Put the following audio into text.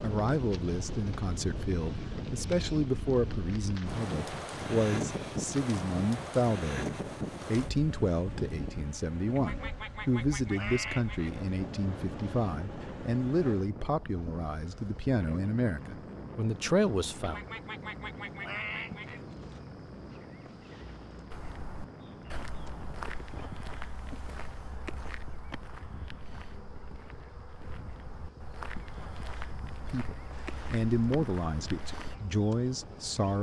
Arrival of Liszt in the concert field, especially before a Parisian public, was Sigismund Thalberg, 1812 to 1871, who visited this country in 1855 and literally popularized the piano in America. When the trail was found, and immortalized its joys, sorrows,